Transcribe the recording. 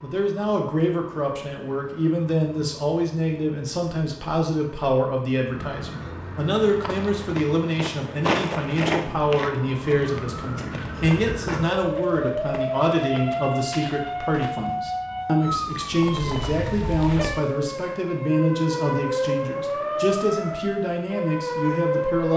But there is now a graver corruption at work even than this always negative and sometimes positive power of the advertiser. Another clamors for the elimination of any financial power in the affairs of this country, and yet says not a word upon the auditing of the secret party funds. Exchange is exactly balanced by the respective advantages of the exchangers. Just as in pure dynamics, you have the parallel